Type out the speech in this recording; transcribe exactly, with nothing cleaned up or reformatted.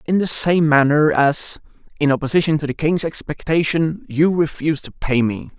In the same manner as, in opposition to the king's expectation, you refuse to pay me.